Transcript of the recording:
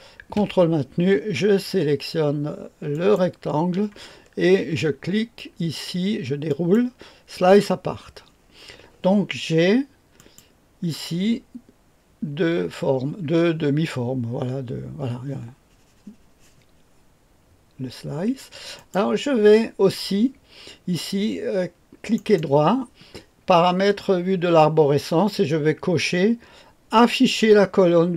CTRL maintenu, je sélectionne le rectangle et je clique ici, je déroule, Slice Apart. Donc j'ai ici deux demi-formes, voilà, le slice. Alors je vais aussi ici cliquer droit, paramètres vue de l'arborescence, et je vais cocher afficher la colonne